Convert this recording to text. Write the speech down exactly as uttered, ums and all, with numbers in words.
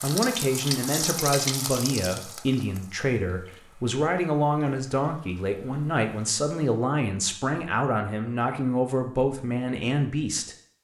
On one occasion, an enterprising Bonilla, Indian trader, was riding along on his donkey late one night when suddenly a lion sprang out on him, knocking over both man and beast.